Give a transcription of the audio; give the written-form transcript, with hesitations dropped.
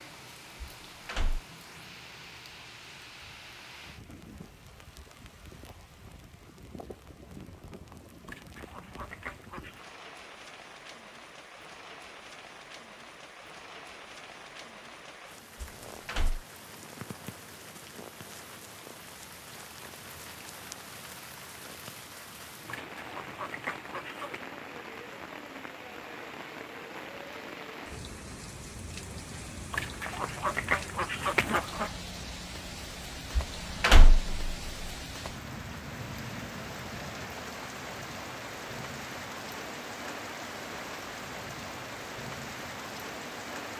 (no speech)